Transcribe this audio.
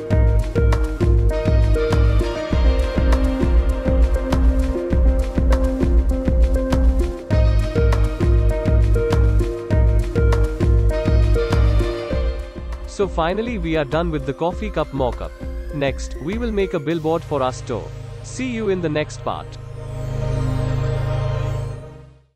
So finally we are done with the coffee cup mockup. Next, we will make a billboard for our store. See you in the next part.